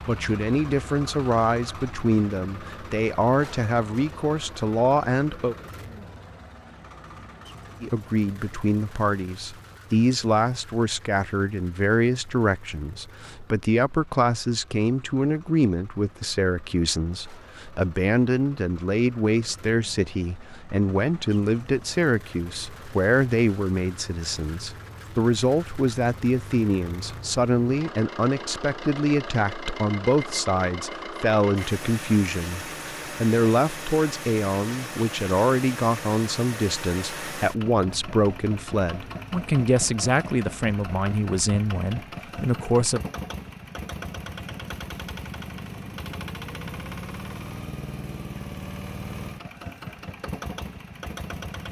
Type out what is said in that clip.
But should any difference arise between them, they are to have recourse to law and agreed between the parties. These last were scattered in various directions, but the upper classes came to an agreement with the Syracusans, abandoned and laid waste their city, and went and lived at Syracuse, where they were made citizens. The result was that the Athenians, suddenly and unexpectedly attacked on both sides, fell into confusion, and their left towards Eion, which had already got on some distance, at once broke and fled. One can guess exactly the frame of mind he was in when, in the course of